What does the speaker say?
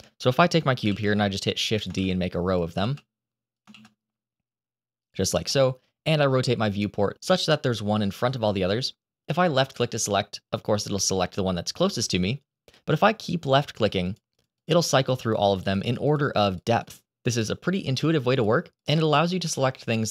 So if I take my cube here and I just hit Shift-D and make a row of them, just like so, and I rotate my viewport such that there's one in front of all the others, if I left-click to select, of course it'll select the one that's closest to me, but if I keep left-clicking, it'll cycle through all of them in order of depth. This is a pretty intuitive way to work, and it allows you to select things